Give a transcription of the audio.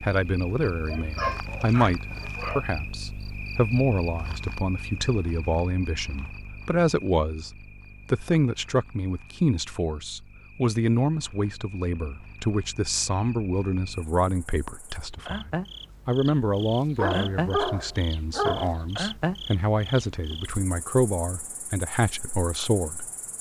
Had I been a literary man, I might, perhaps, have moralized upon the futility of all ambition. But as it was, the thing that struck me with keenest force was the enormous waste of labor to which this somber wilderness of rotting paper testified. I remember a long gallery of rusting stands and arms, and how I hesitated between my crowbar and a hatchet or a sword.